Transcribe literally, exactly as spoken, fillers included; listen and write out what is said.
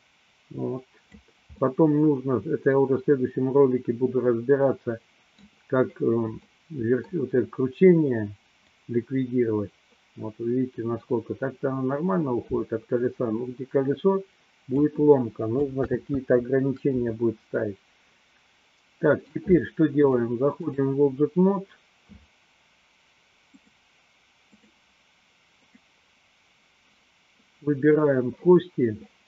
Вот. Потом нужно, это я уже в следующем ролике буду разбираться, как э, вот это кручение ликвидировать. Вот вы видите, насколько. Так-то оно нормально уходит от колеса. Но где колесо, будет ломка. Нужно какие-то ограничения будет ставить. Так, теперь что делаем? Заходим в Object Mode. Выбираем кости.